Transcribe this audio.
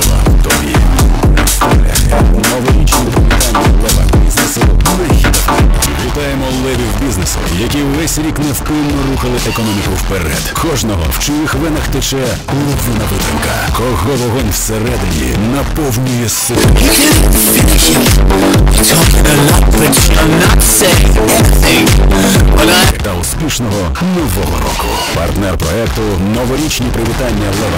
Вітаємо левів бізнесу, які весь рік невпинно рухали економіку вперед. Кожного, в чиїх венах тече улюблена витримка. Кого вогонь всередині наповнює сил. Та успішного нового року. Партнер проекту – новорічні привітання Лева